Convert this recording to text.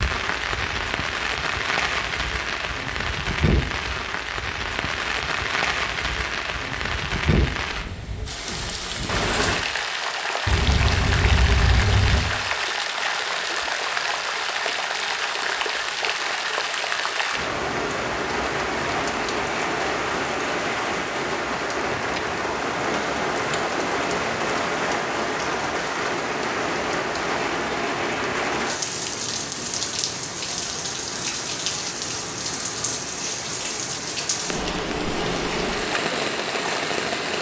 (no speech)